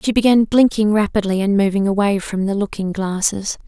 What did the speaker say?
She began blinking rapidly and moving away from the looking glasses.